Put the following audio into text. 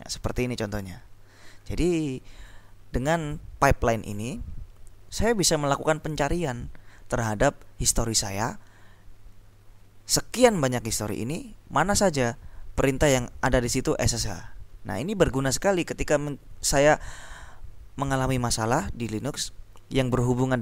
Nah, seperti ini contohnya. Jadi dengan pipeline ini saya bisa melakukan pencarian terhadap histori saya. Sekian banyak histori ini, mana saja perintah yang ada di situ SSH. Nah, ini berguna sekali ketika saya mengalami masalah di Linux yang berhubungan